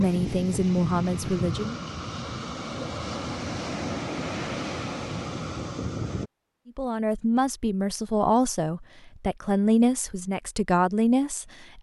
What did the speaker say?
many things in Muhammad's religion. People on earth must be merciful also, that cleanliness was next to godliness,